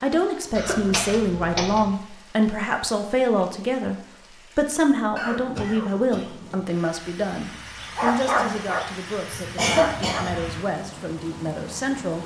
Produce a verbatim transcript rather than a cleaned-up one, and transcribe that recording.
I don't expect smooth sailing right along, and perhaps I'll fail altogether, but somehow I don't believe I will. Something must be done. And just as he got to the brook that divided Deep Meadows West from Deep Meadows Central,